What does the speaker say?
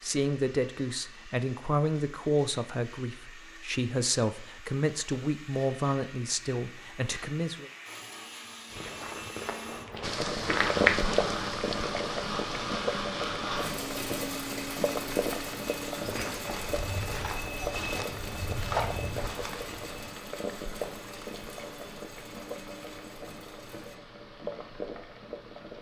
Seeing the dead goose, and inquiring the cause of her grief, she herself commenced to weep more violently still, and to commiserate.